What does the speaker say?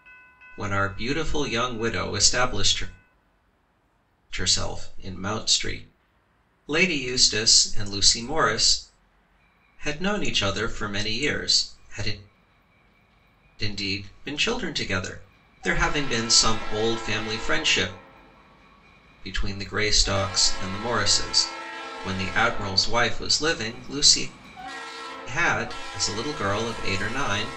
When our beautiful young widow established herself in Mount Street, Lady Eustace and Lucy Morris had known each other for many years, had indeed been children together, there having been some old family friendship between the Greystocks and the Morrises. When the Admiral's wife was living, Lucy had, as a little girl of 8 or 9,